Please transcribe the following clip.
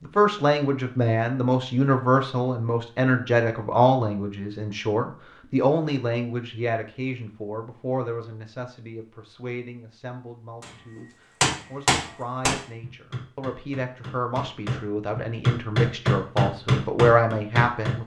The first language of man, the most universal and most energetic of all languages, in short, the only language he had occasion for before there was a necessity of persuading assembled multitudes, was the cry of nature. I'll repeat after her must be true without any intermixture of falsehood, but where I may happen,